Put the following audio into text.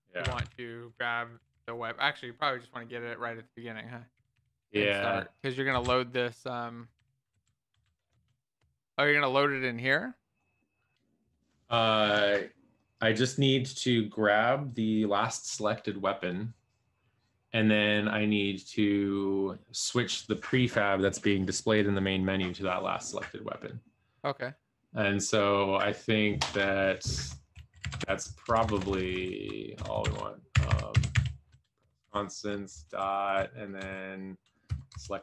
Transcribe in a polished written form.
you want to grab the weapon. Actually, you probably just want to get it right at the beginning, huh? Yeah. Because you're gonna load this. Oh, you're gonna load it in here. I just need to grab the last selected weapon, and then I need to switch the prefab that's being displayed in the main menu to that last selected weapon. Okay. And so I think that's probably all we want. Constants dot and then select